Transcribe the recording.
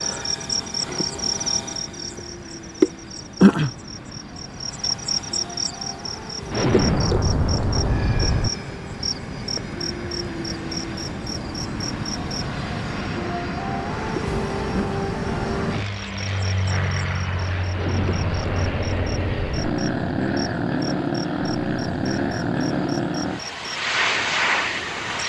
(no speech)